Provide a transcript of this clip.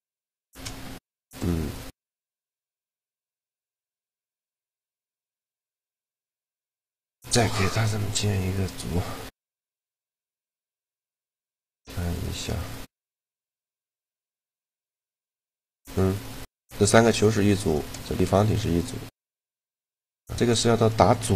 再给他这么建一个组，看一下，这3个球是一组，这立方体是一组，这个是要到打组。